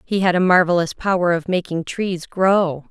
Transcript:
He had a marvelous power of making trees grow.